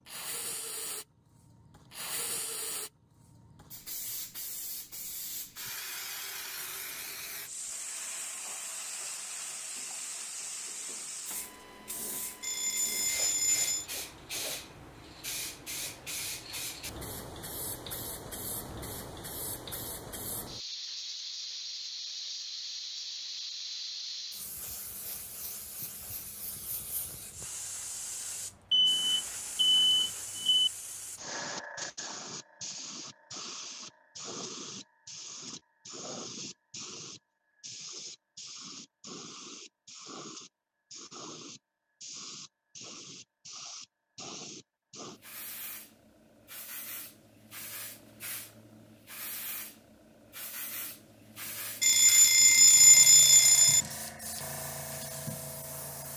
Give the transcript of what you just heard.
(no speech)